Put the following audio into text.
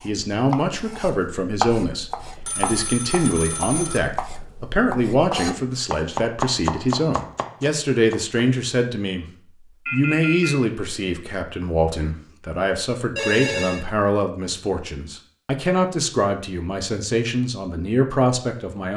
He is now much recovered from his illness and is continually on the deck, apparently watching for the sledge that preceded his own. Yesterday the stranger said to me, "You may easily perceive, Captain Walton, that I have suffered great and unparalleled misfortunes. I cannot describe to you my sensations on the near prospect of my